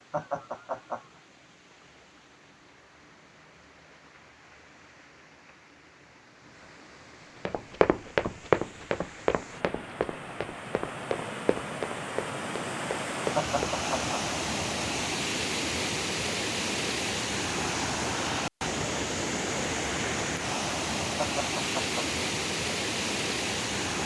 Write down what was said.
(no speech)